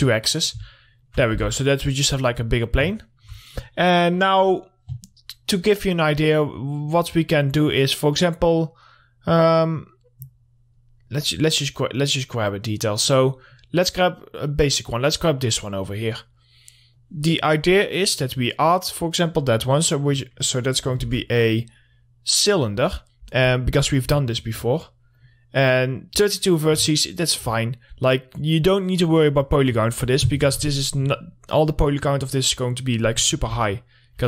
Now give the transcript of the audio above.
to access. There we go. So that we just have like a bigger plane. And now to give you an idea, what we can do is, for example, let's just grab a detail. So let's grab a basic one. Let's grab this one over here. The idea is that we add, for example, that one. So that's going to be a cylinder, because we've done this before. And 32 vertices, that's fine. Like, you don't need to worry about polygon for this, because this is not, all the polygon of this is going to be like super high.